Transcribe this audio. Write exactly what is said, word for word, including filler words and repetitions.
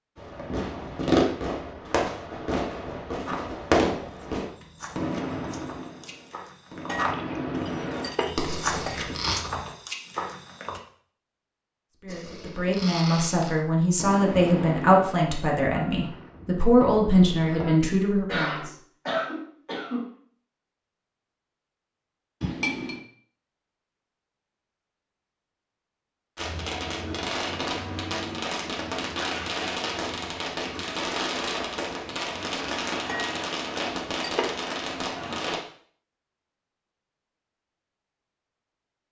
Spirit that the brave man must suffer when he saw that they had been outflanked by their enemy. The poor old pensioner had been true to her promise.